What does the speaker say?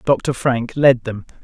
Dr. Frank led them,